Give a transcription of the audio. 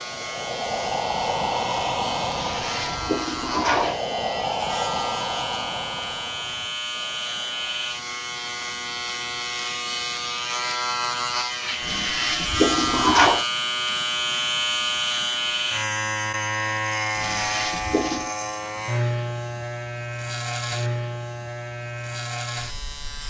(no speech)